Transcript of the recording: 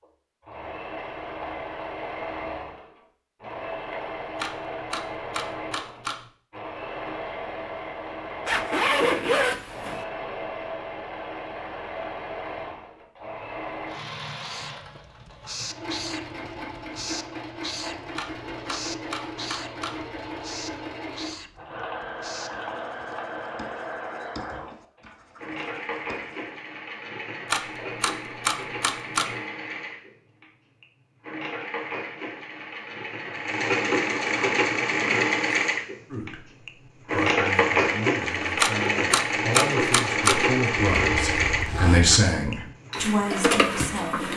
And they sang. "'Twas